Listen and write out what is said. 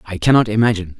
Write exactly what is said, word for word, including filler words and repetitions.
I cannot imagine